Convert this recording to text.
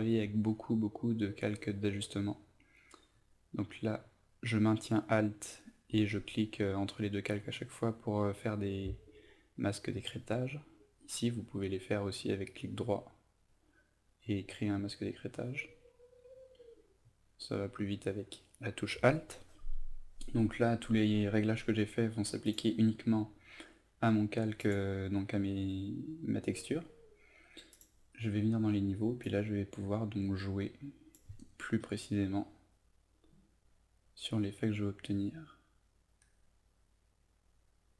avec beaucoup de calques d'ajustement. Donc là, je maintiens Alt et je clique entre les deux calques à chaque fois pour faire des masques d'écrêtage. Ici, vous pouvez les faire aussi avec clic droit et créer un masque d'écrêtage. Ça va plus vite avec la touche Alt. Donc là, tous les réglages que j'ai faits vont s'appliquer uniquement à mon calque, donc à ma texture. Je vais venir dans les niveaux, puis là je vais pouvoir donc jouer plus précisément sur l'effet que je veux obtenir.